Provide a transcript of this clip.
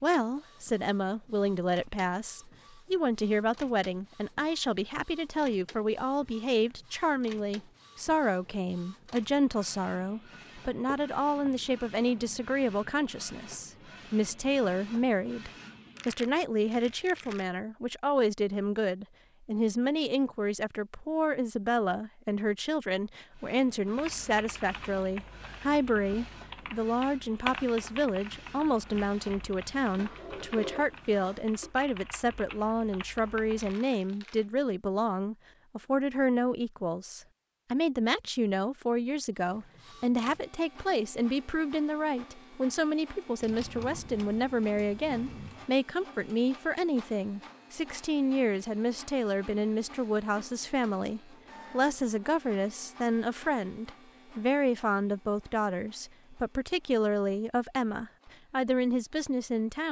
"Well," said Emma, willing to let it pass, "you want to hear about the wedding, and I shall be happy to tell you, for we all behaved charmingly. Sorrow came, a gentle sorrow, but not at all in the shape of any disagreeable consciousness. Miss Taylor married. Mr. Knightley had a cheerful manner, which always did him good, and his many inquiries after poor Isabella and her children were answered most satisfactorily. Highbury, the large and populous village, almost amounting to a town, to which Hartfield, in spite of its separate lawn and shrubberies and name, did really belong, afforded her no equals. I made the match, you know, 4 years ago, and to have it take place and be proved in the right, when so many people said Mr. Weston would never marry again, may comfort me for anything. 16 years had Miss Taylor been in Mr. Woodhouse's family, less as a governess than a friend, very fond of both daughters, but particularly of Emma, either in his business in town